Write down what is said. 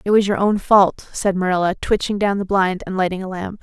"It was your own fault," said Marilla, twitching down the blind and lighting a lamp.